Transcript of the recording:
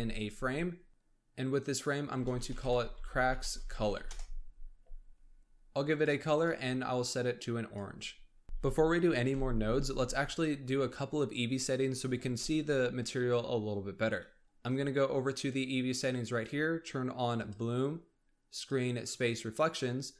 in a frame. And with this frame, I'm going to call it cracks color. I'll give it a color and I'll set it to an orange. Before we do any more nodes, let's actually do a couple of Eevee settings so we can see the material a little bit better. I'm going to go over to the Eevee settings right here, turn on bloom, screen space reflections,